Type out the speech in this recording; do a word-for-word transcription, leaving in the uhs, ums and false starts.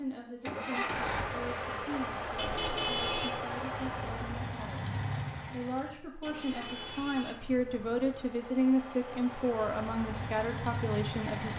of the distance a large proportion at this time appeared devoted to visiting the sick and poor among the scattered population of his